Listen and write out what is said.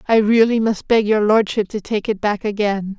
I really must beg your lordship to take it back again.